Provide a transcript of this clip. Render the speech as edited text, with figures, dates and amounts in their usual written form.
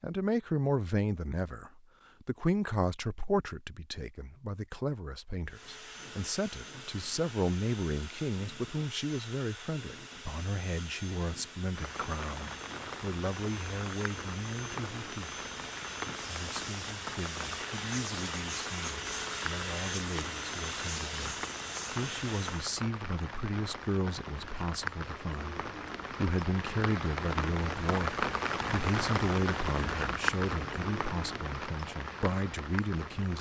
and to make her more vain than ever, the Queen caused her portrait to be taken by the cleverest painters, and sent it to several neighboring kings with whom she was very friendly. On her head she wore a splendid crown, her lovely hair waved nearly to her feet, and her skated figure could easily be seen among all the ladies who attended her. Here she was received by the prettiest girls it was possible to find, who had been carried there by the old dwarf, who hastened to wait upon her and showed her every possible attention. The bride, to read in the king's